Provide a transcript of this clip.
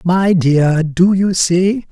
My dear, do you say?